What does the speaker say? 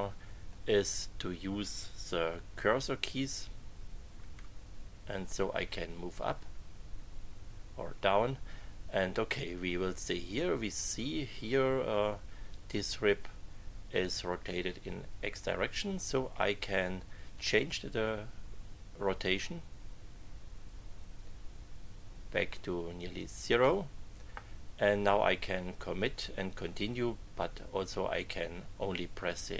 is to use the cursor keys, and so I can move up or down. And okay, we will see here, this rib is rotated in X direction, so I can change the rotation back to nearly 0, and now I can commit and continue, but also I can only press the